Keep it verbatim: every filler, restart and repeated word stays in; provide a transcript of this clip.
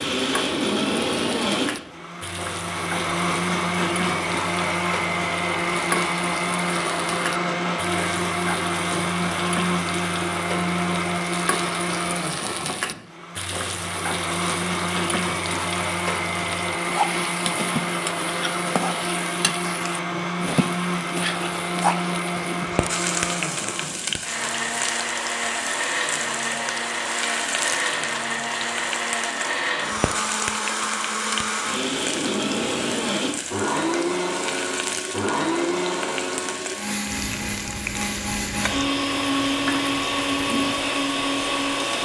(no speech)